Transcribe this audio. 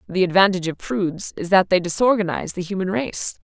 The advantage of prudes is that they disorganize the human race.